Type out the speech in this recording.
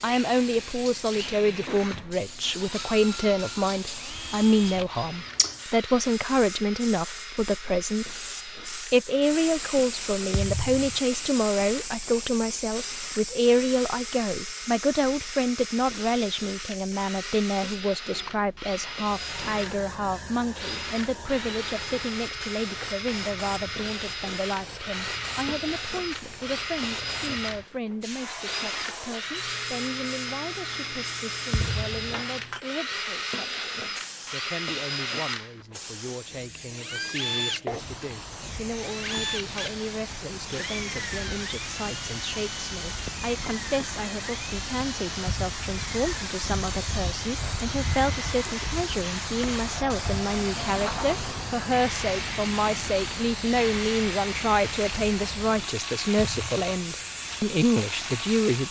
I am only a poor, solitary, deformed wretch, with a quaint turn of mind. I mean no harm. That was encouragement enough for the present. If Ariel calls for me in the pony chase tomorrow, I thought to myself, with Ariel I go. My good old friend did not relish meeting a man at dinner who was described as half tiger, half monkey, and the privilege of sitting next to Lady Clarinda rather daunted than delighted him. I had an appointment with a friend, female friend, a most attractive person. Benjamin, why does she persist in dwelling on that dreadful subject? There can be only one reason for your taking it as seriously as you do. You know already how any reference to events and injured sights and shakes me. I confess I have often fancied myself transformed into some other person, and have felt a certain pleasure in seeing myself in my new character. For her sake, for my sake, leave no means untried to attain this righteous, this merciful end. In English, the jury